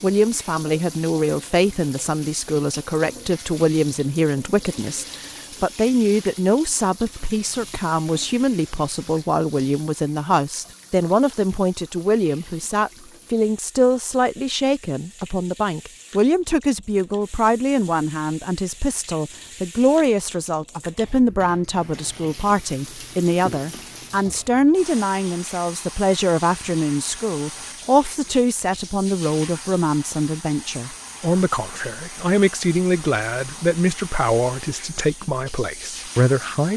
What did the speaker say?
William's family had no real faith in the Sunday school as a corrective to William's inherent wickedness, but they knew that no Sabbath peace or calm was humanly possible while William was in the house. Then one of them pointed to William, who sat, feeling still slightly shaken, upon the bank. William took his bugle proudly in one hand and his pistol, the glorious result of a dip in the bran tub at a school party, in the other, and sternly denying themselves the pleasure of afternoon school, off the two set upon the road of romance and adventure. On the contrary, I am exceedingly glad that Mr. Powart is to take my place. Rather high